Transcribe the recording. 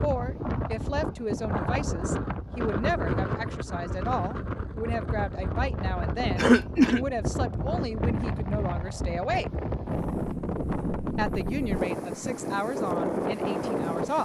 For, if left to his own devices, he would never have exercised at all, he would have grabbed a bite now and then, and would have slept only when he could no longer stay awake, at the Union rate of 6 hours on and 18 hours off.